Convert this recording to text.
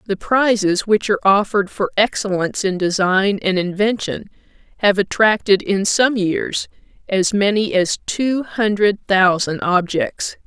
The prizes, which are offered for excellence in design and invention, have attracted in some years as many as 200,000 objects.